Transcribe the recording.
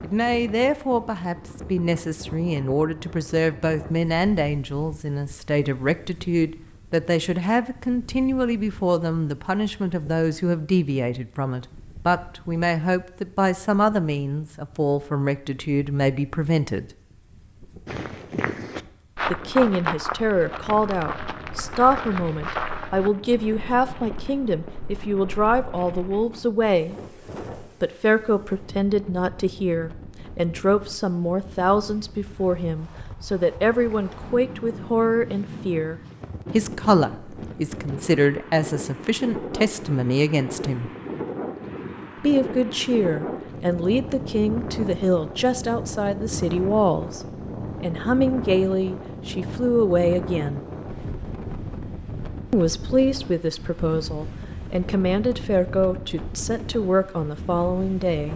It may therefore perhaps be necessary, in order to preserve both men and angels in a state of rectitude, that they should have continually before them the punishment of those who have deviated from it. But we may hope that by some other means a fall from rectitude may be prevented." The king in his terror called out, "Stop a moment. I will give you half my kingdom if you will drive all the wolves away." But Ferko pretended not to hear, and drove some more thousands before him, so that everyone quaked with horror and fear. His colour is considered as a sufficient testimony against him. Be of good cheer, and lead the king to the hill just outside the city walls." And humming gaily, she flew away again. The king was pleased with this proposal, and commanded Ferko to set to work on the following day.